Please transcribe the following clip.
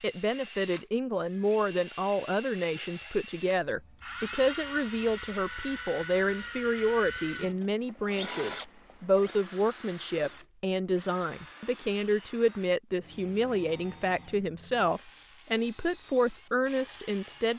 It benefited England more than all other nations put together, because it revealed to her people their inferiority in many branches, both of workmanship and design. He had the candor to admit this humiliating fact to himself, and he put forth earnest and steadfast